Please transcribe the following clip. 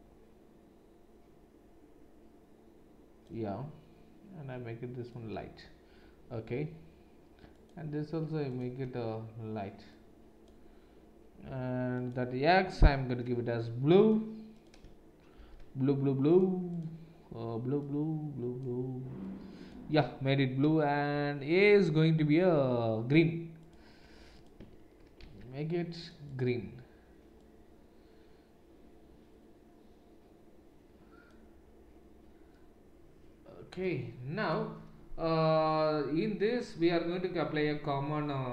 Yeah, and I make it this one light. Okay, and this also I make it light, and that X I'm going to give it as blue. Yeah, made it blue, and A is going to be a green. Make it green. Okay, now in this we are going to apply a common